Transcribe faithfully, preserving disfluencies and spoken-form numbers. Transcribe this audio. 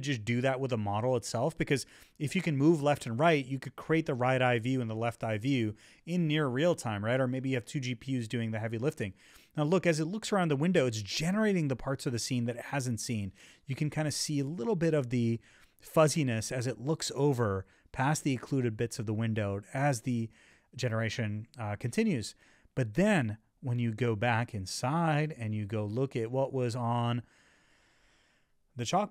just do that with a model itself, because if you can move left and right, you could create the right eye view and the left eye view in near real time, right? Or maybe you have two G P Us doing the heavy lifting. Now look, as it looks around the window, it's generating the parts of the scene that it hasn't seen. You can kind of see a little bit of the fuzziness as it looks over past the occluded bits of the window as the generation uh, continues. But then when you go back inside and you go look at what was on the chalk